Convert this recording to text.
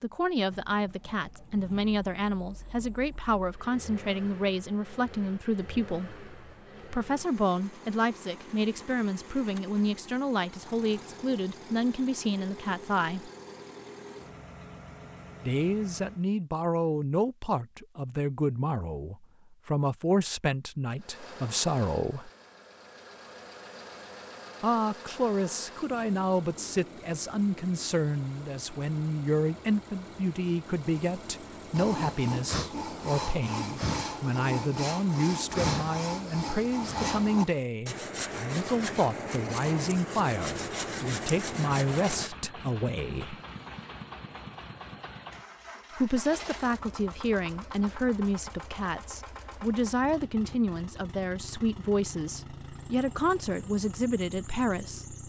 The cornea of the eye of the cat, and of many other animals, has a great power of concentrating the rays and reflecting them through the pupil. Professor Bohn, at Leipzig, made experiments proving that when the external light is wholly excluded, none can be seen in the cat's eye. Days that need borrow no part of their good morrow from a forespent night of sorrow. Ah, Chloris, could I now but sit as unconcerned as when your infant beauty could beget no happiness or pain, when I the dawn used to admire and praise the coming day, I little thought the rising fire would take my rest away. Who possess the faculty of hearing and have heard the music of cats would desire the continuance of their sweet voices. Yet a concert was exhibited at Paris,